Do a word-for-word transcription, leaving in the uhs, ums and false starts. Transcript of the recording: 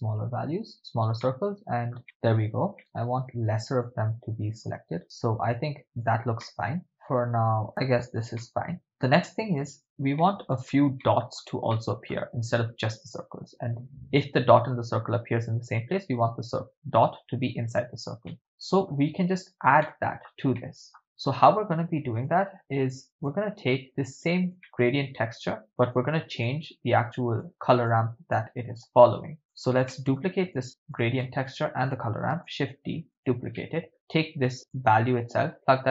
smaller values, smaller circles, and there we go. I want lesser of them to be selected. So I think that looks fine. For now, I guess this is fine. The next thing is we want a few dots to also appear instead of just the circles. And if the dot and the circle appears in the same place, we want the dot to be inside the circle. So we can just add that to this. So how we're going to be doing that is we're going to take this same gradient texture, but we're going to change the actual color ramp that it is following. So let's duplicate this gradient texture and the color ramp, Shift D, duplicate it, take this value itself, plug that